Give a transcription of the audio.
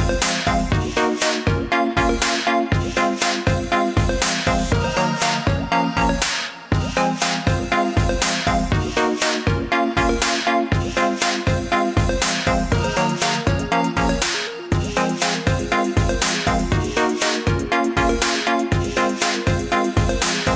(no speech)